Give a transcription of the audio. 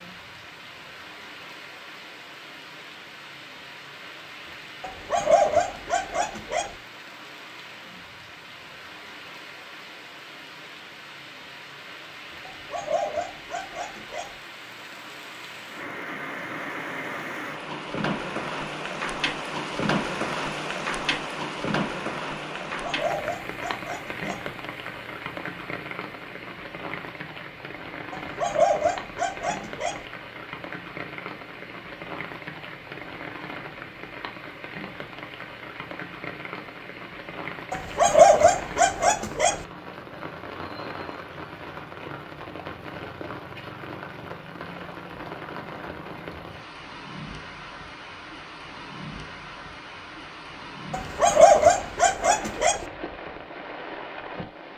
(no speech)